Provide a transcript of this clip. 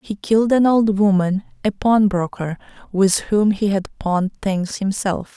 He killed an old woman, a pawnbroker, with whom he had pawned things himself.